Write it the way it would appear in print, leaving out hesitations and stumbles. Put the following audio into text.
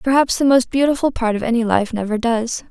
Perhaps the most beautiful part of any life never does.